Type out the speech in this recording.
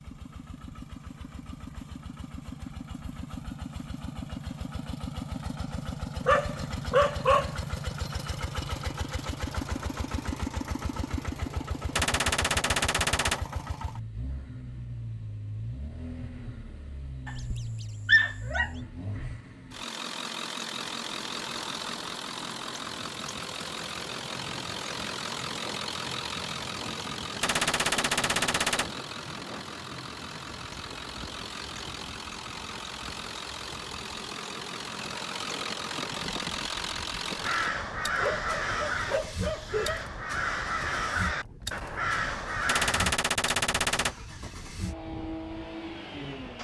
(no speech)